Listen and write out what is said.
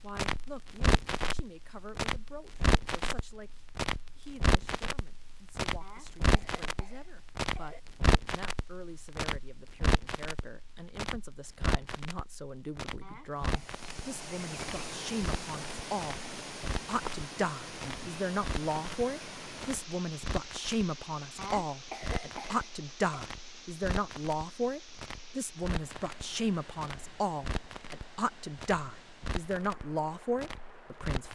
Why, look, she may cover it with a brooch, or such like heathenish garment, and so walk the streets as brave as ever. But in that early severity of the Puritan character, an inference of this kind cannot so indubitably be drawn. This woman has brought shame upon us all, and ought to die. Is there not law for it? This woman has brought shame upon us all, and ought to die. Is there not law for it? This woman has brought shame upon us all, and ought to die. Is there not law for it? The prince